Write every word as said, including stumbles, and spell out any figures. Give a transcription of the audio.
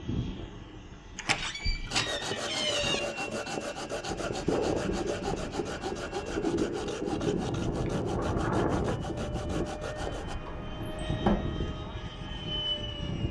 (no speech)